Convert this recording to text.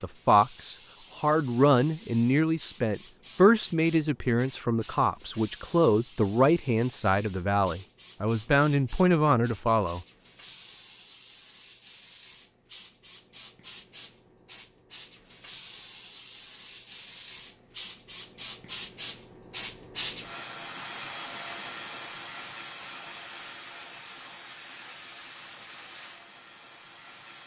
The fox, hard run and nearly spent, first made his appearance from the copse which clothed the right-hand side of the valley. I was bound in point of honour to follow.